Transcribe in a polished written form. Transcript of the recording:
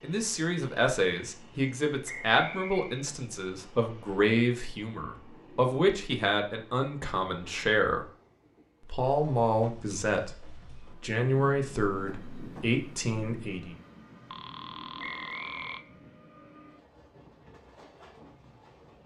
In this series of essays, he exhibits admirable instances of grave humor, of which he had an uncommon share. Pall Mall Gazette, January 3rd, 1880.